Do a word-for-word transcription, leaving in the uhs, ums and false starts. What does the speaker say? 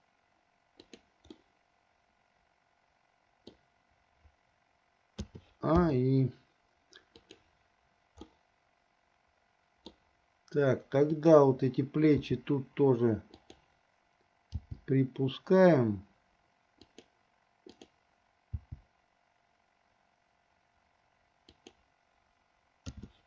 Aí. Так, тогда вот эти плечи тут тоже припускаем.